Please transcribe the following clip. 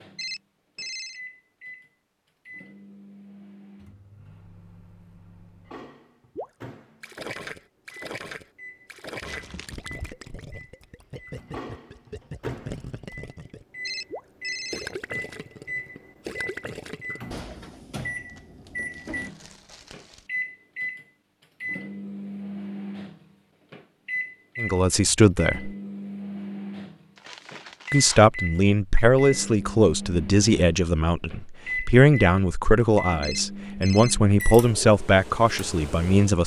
As he stood there. He stopped and leaned perilously close to the dizzy edge of the mountain, peering down with critical eyes, and once when he pulled himself back cautiously by means of a